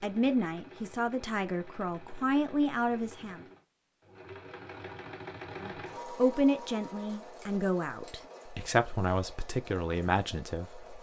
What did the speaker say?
At midnight he saw the tiger crawl quietly out of his hammock, open it gently, and go out. Except when I was particularly imaginative.